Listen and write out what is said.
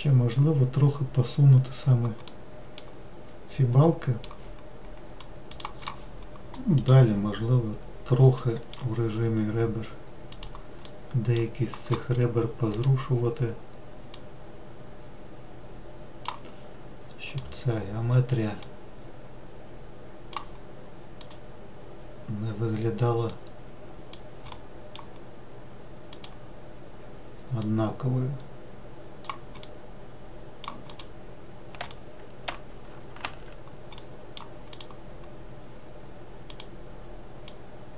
Ще можливо трохи посунути саме ці балки. Далі можливо трохи у режимі ребер деякі з цих ребер позрушувати, щоб ця геометрія не виглядала однаковою.